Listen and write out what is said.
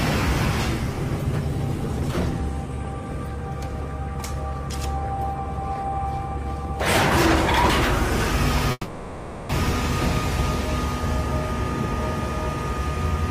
(no speech)